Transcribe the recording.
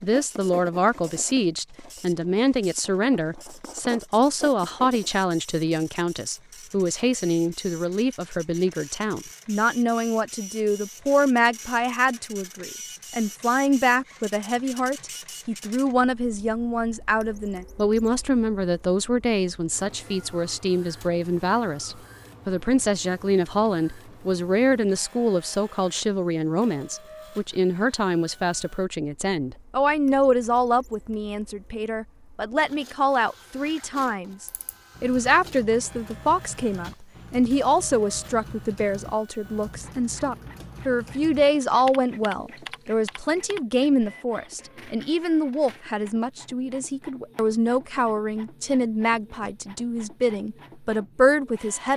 This the Lord of Arkle besieged, and demanding its surrender, sent also a haughty challenge to the young countess, who was hastening to the relief of her beleaguered town. Not knowing what to do, the poor magpie had to agree, and flying back with a heavy heart, he threw one of his young ones out of the net. But we must remember that those were days when such feats were esteemed as brave and valorous, for the Princess Jacqueline of Holland was reared in the school of so-called chivalry and romance, which in her time was fast approaching its end. "Oh, I know it is all up with me," answered Peter, "but let me call out 3 times. It was after this that the fox came up, and he also was struck with the bear's altered looks and stopped. For a few days all went well. There was plenty of game in the forest, and even the wolf had as much to eat as he could wear. There was no cowering, timid magpie to do his bidding, but a bird with his head